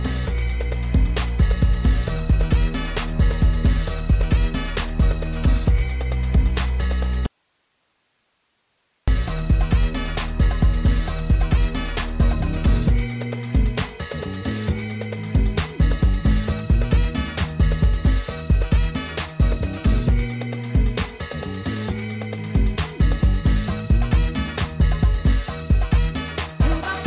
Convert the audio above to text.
(no speech)